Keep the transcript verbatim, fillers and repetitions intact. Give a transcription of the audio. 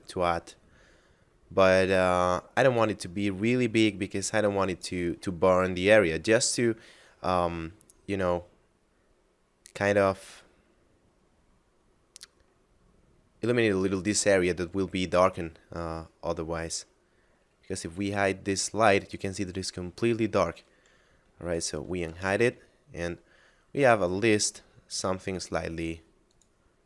to add. But uh, I don't want it to be really big because I don't want it to, to burn the area. Just to, um, you know, kind of illuminate a little this area that will be darkened uh, otherwise. Because if we hide this light, you can see that it's completely dark. Alright, so we unhide it and we have at least something slightly